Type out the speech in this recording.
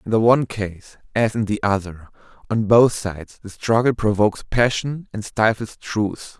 In the one case, as in the other, on both sides, the struggle provokes passion and stifles truth.